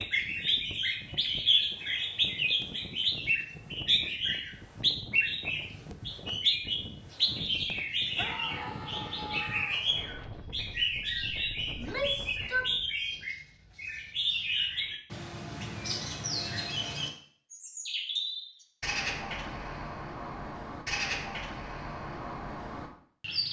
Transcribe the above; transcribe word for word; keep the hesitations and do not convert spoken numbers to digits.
(no speech)